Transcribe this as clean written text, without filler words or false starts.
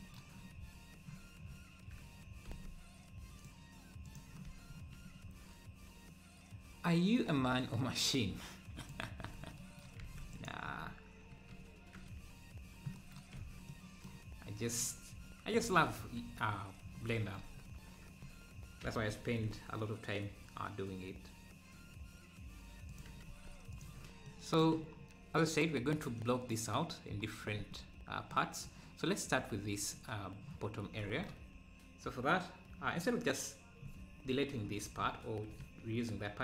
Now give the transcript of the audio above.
Are you a man or machine? Nah. I just love Blender. That's why I spend a lot of time doing it. So as I said, we're going to block this out in different parts. So let's start with this bottom area. So for that, instead of just deleting this part or reusing that part,